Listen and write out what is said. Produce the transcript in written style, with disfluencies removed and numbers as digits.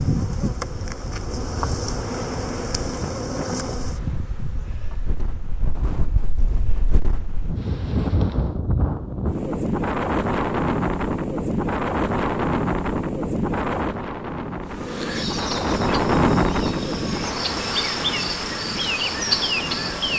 (no speech)